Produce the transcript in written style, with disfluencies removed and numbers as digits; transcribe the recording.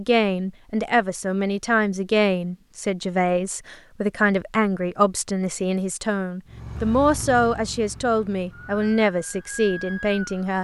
"Again, and ever so many times again," said Gervase, with a kind of angry obstinacy in his tone. "The more so as she has told me I will never succeed in painting her.